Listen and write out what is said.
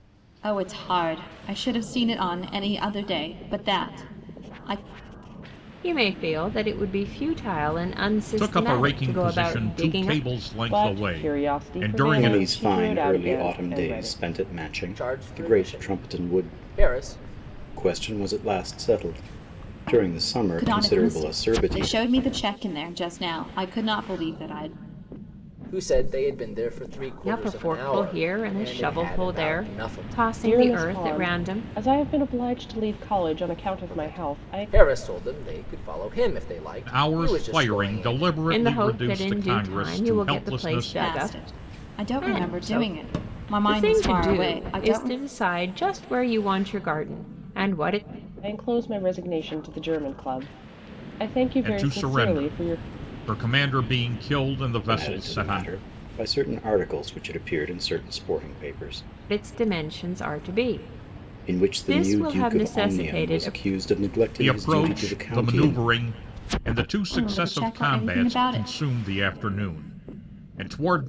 Oh, it's hard. I should have seen it on any other day, but that. You may feel that it would be futile and unsystematic took up a raking position 2 cables length away, and during these fine early autumn days spent at Matching, the great Trumpeton Wood question was at last settled. During the summer, considerable acerbity. They showed me the check in there just now. I could not believe that I'd... Who said they had been there for 3/4 of an hour? Up a forkful here and a shovelful there, tossing the earth at random. As I have been obliged to leave college on account of my health, Harris told them they could follow him if they liked. Hours firing deliberately reduced the Congress to helplessness. I don't remember doing it. My mind is far away. The thing to do is to decide just where you want your garden and what it... I enclose my resignation to the German Club. I thank you very sincerely for your... Her commander being killed and the vessel set on by certain articles which had appeared in certain sporting papers. Its dimensions are to be. In which the new Duke of Omnium was accused of neglecting his duty to the county. The maneuvering, and the 2 successive combats consumed the afternoon. And toward